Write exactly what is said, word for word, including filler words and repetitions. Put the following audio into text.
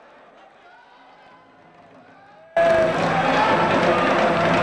(no speech)